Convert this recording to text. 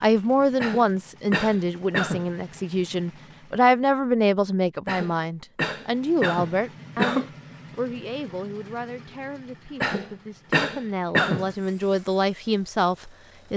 I have more than once intended witnessing an execution, but I have never been able to make up my mind. And you, Albert, were he able, he would rather tear him to pieces with his teeth and nails than let him enjoy the life he himself